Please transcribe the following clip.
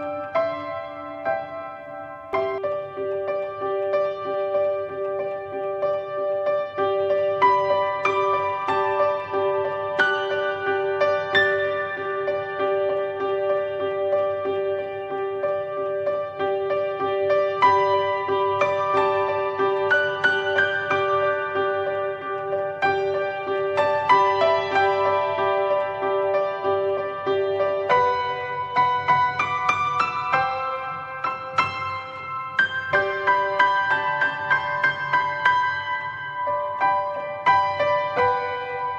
(no speech)